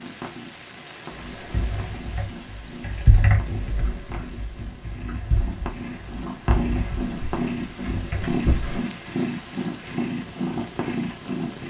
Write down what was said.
(no speech)